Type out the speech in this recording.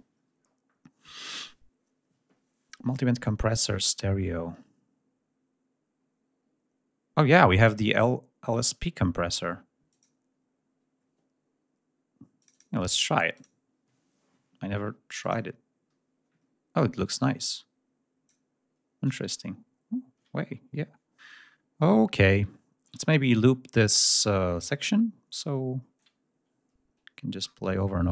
Multiband compressor stereo. Oh yeah, we have the LSP compressor. Yeah, let's try it. I never tried it. Oh, it looks nice. Interesting. Oh, wait, yeah. Okay, let's maybe loop this section so we can just play over and over.